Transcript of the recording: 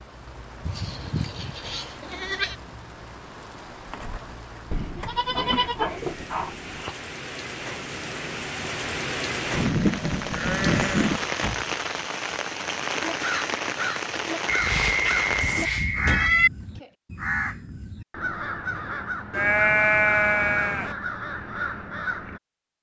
(no speech)